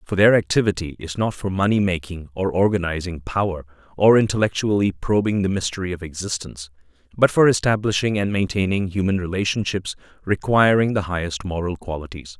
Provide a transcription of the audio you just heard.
for their activity is not for money-making or organizing power or intellectually probing the mystery of existence, but for establishing and maintaining human relationships requiring the highest moral qualities.